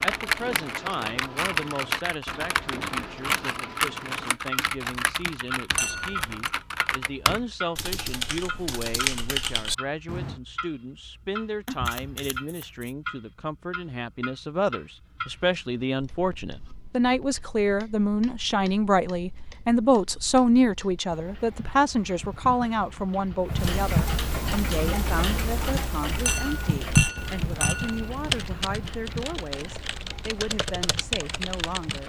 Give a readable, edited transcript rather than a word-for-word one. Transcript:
At the present time, one of the most satisfactory features of the Christmas and Thanksgiving season at Tuskegee is the unselfish and beautiful way in which our graduates and students spend their time in administering to the comfort and happiness of others, especially the unfortunate. The night was clear, the moon shining brightly, and the boats so near to each other that the passengers were calling out from one boat to the other. And day found that their pond was empty, and without any water to hide their doorways, they would have been safe no longer.